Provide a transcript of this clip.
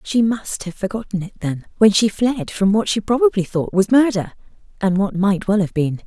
She must have forgotten it then, when she fled from what she probably thought was murder, and what might well have been.